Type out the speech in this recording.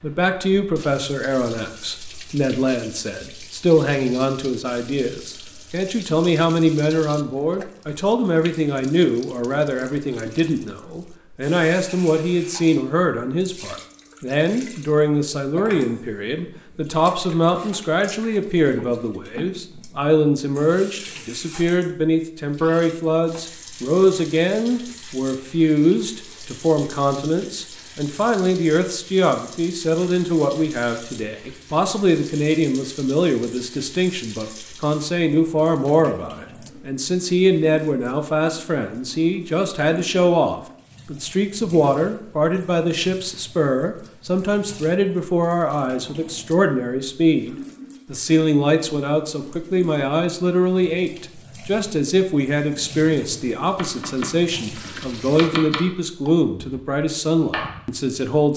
But back to you, Professor Aronnax, Ned Land said, still hanging on to his ideas. Can't you tell me how many men are on board? I told him everything I knew, or rather everything I didn't know, and I asked him what he had seen or heard on his part. Then, during the Silurian period, the tops of mountains gradually appeared above the waves, islands emerged, disappeared beneath temporary floods, rose again, were fused to form continents, and finally the Earth's geography settled into what we have today. Possibly the Canadian was familiar with this distinction, but Conseil knew far more about it. And since he and Ned were now fast friends, he just had to show off. But streaks of water, parted by the ship's spur, sometimes threaded before our eyes with extraordinary speed. The ceiling lights went out so quickly my eyes literally ached, just as if we had experienced the opposite sensation of going from the deepest gloom to the brightest sunlight. And since it holds